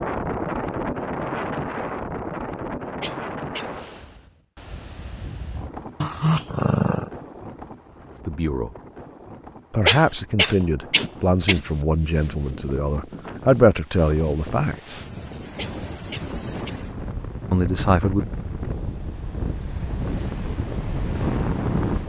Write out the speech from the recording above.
The Bureau. Perhaps, he continued, glancing from one gentleman to the other, I'd better tell you all the facts. Only deciphered with